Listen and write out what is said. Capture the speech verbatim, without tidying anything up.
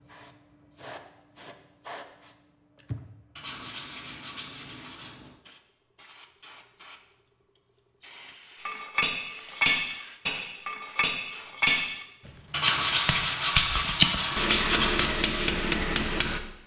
(no speech)